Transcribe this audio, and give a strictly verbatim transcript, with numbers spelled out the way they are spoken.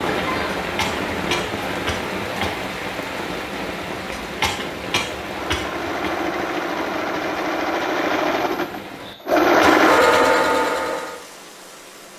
(no speech)